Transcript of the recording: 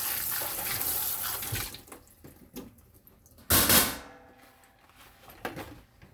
(no speech)